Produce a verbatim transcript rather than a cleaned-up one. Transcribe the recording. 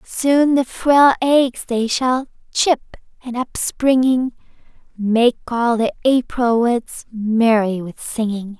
Soon the frail eggs they shall chip, and upspringing, make all the April woods merry with singing.